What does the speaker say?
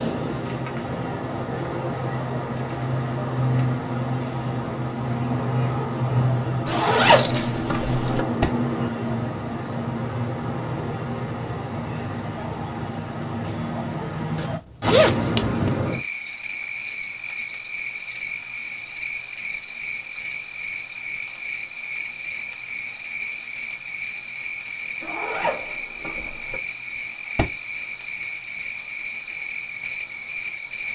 (no speech)